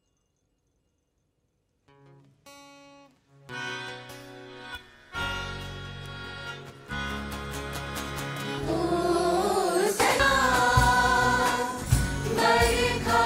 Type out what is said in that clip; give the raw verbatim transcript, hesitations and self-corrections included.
(no speech)